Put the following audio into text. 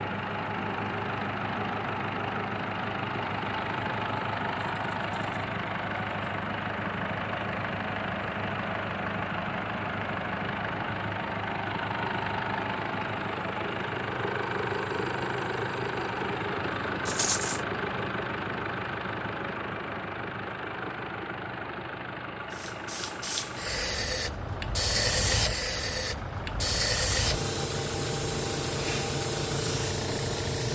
(no speech)